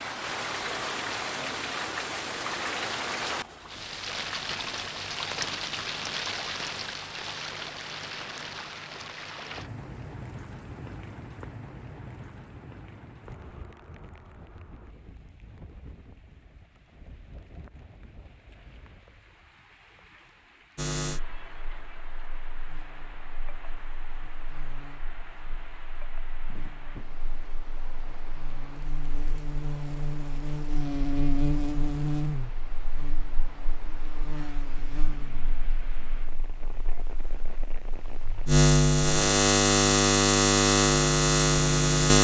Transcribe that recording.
(no speech)